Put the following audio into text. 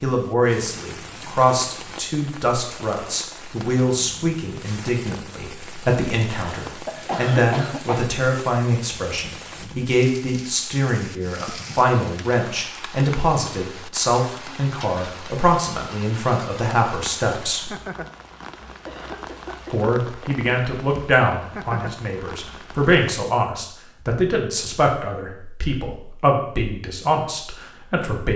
He laboriously crossed 2 dust ruts, the wheels squeaking indignantly at the encounter, and then, with a terrifying expression, he gave the steering gear a final wrench and deposited self and car approximately in front of the Happer steps. Or he began to look down on his neighbors for being so honest that they didn't suspect other people of being dishonest, and for being